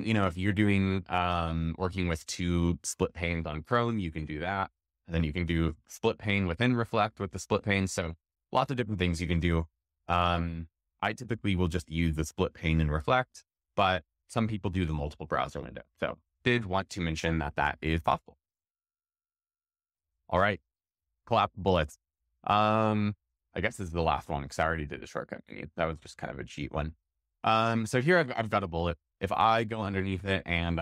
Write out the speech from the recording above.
You know, if you're doing, working with 2 split panes on Chrome, you can do that. And then you can do split pane within Reflect with the split pane. So lots of different things you can do. I typically will just use the split pane in Reflect, but some people do the multiple browser window. So did want to mention that that is possible. All right. Collapse bullets. I guess this is the last one because I already did the shortcut menu. That was just kind of a cheat one. So here I've got a bullet. If I go underneath it and